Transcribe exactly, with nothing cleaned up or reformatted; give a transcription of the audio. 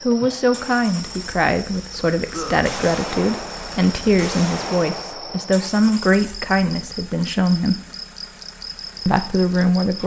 "Who was so kind?" he cried, with a sort of ecstatic gratitude, and tears in his voice, as though some great kindness had been shown him. Back to the room where the